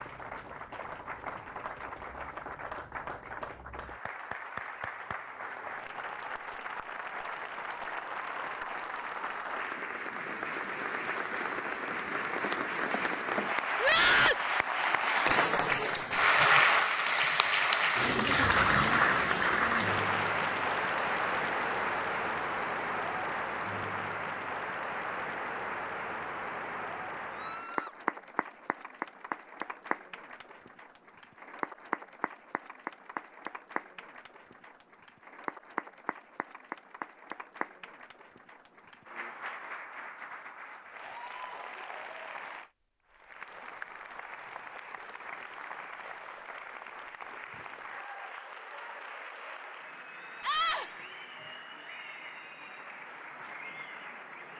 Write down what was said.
(no speech)